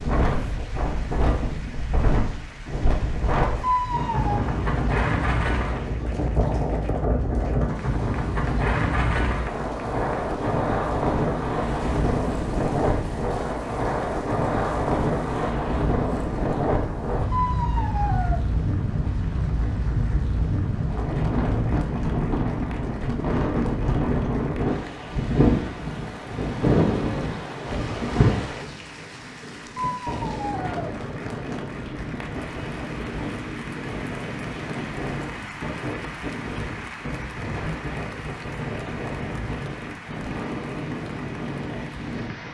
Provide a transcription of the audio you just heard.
(no speech)